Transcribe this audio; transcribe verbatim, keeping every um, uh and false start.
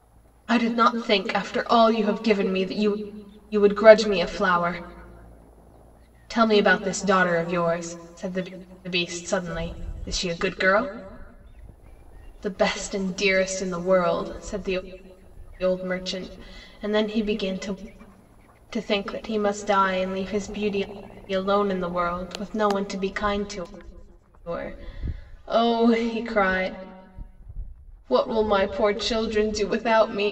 I did not think, after all you have given me, that you you would grudge me a flower." "Tell me about this daughter of yours," said the, the Beast suddenly. "Is she a good girl?" "The best and dearest in the world," said the old merchant, and then he began to to think that he must die and leave his beauty alone in the world, with no one to be kind to her. "Oh," he cried, "what will my poor children do without me?